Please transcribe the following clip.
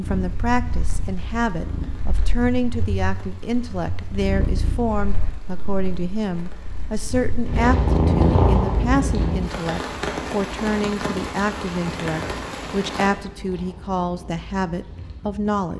From the practice and habit of turning to the active intellect, there is formed, according to him, a certain aptitude in the passive intellect for turning to the active intellect, which aptitude he calls the habit of knowledge.